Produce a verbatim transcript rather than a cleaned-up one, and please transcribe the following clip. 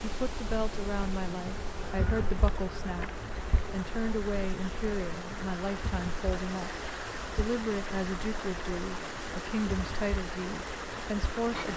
He put the belt around my life. I heard the buckle snap, and turned away inferior, my lifetime folding up. Deliver it as a duke would do, a kingdom's title deed, henceforth a